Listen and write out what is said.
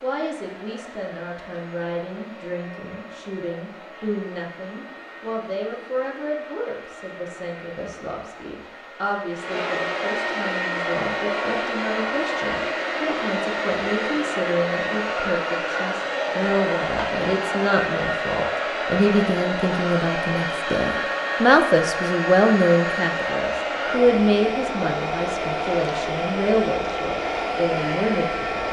Why is it we spend our time riding, drinking, shooting, doing nothing, while they were forever at work, said Vasenka Veslovsky, obviously for the first time in his life reflecting on the question, and consequently considering it with perfectness. Oh, whatever, it's not my fault. And he began thinking about the next day. Malthus was a well-known capitalist who had made his money by speculation in railroad work, or in